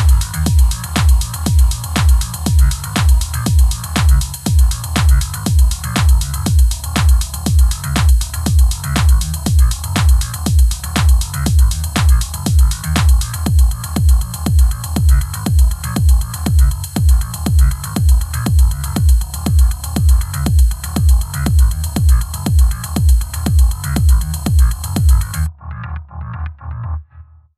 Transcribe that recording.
(no speech)